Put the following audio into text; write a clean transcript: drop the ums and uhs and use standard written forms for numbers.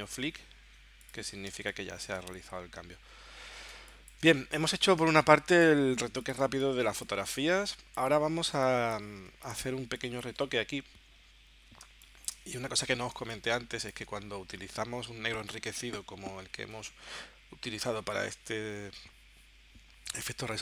flick, que significa que ya se ha realizado el cambio. Bien, hemos hecho por una parte el retoque rápido de las fotografías. Ahora vamos a hacer un pequeño retoque aquí. Y una cosa que no os comenté antes es que cuando utilizamos un negro enriquecido como el que hemos utilizado para este efecto